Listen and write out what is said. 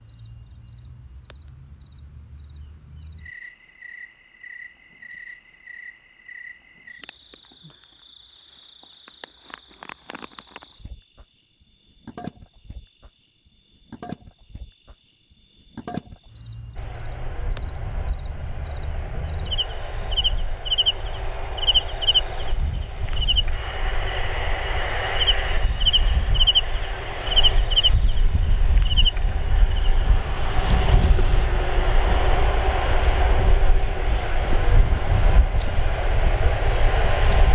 (no speech)